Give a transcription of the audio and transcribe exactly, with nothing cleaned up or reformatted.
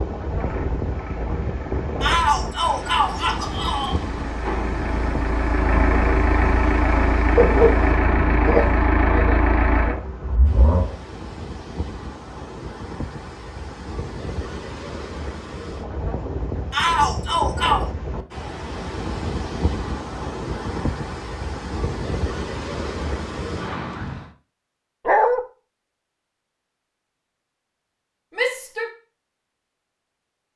(no speech)